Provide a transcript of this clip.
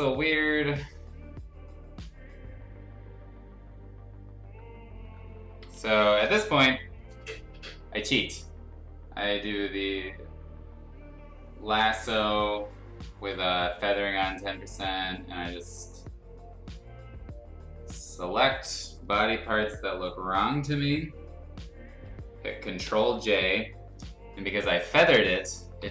So weird. So at this point, I cheat. I do the lasso with a feathering on 10%, and I just select body parts that look wrong to me, hit Control J, and because I feathered it,